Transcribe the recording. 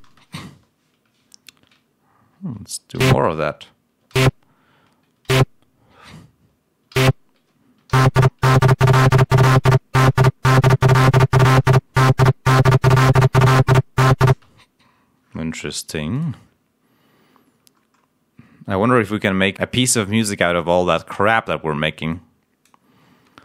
Let's do more of that. Interesting. I wonder if we can make a piece of music out of all that crap that we're making.